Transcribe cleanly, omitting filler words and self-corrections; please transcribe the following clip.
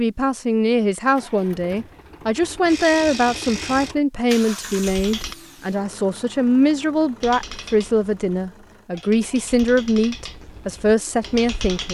me passing near his house one day, I just went there about some trifling payment to be made, and I saw such a miserable black frizzle of a dinner, a greasy cinder of meat, as first set me a-thinking.